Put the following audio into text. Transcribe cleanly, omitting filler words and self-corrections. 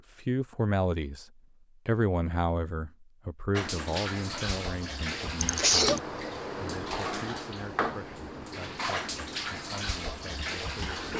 few formalities. Everyone, however, approved of all the internal arrangements of the new town, and they took great American correctly and satisfaction in finding the effect of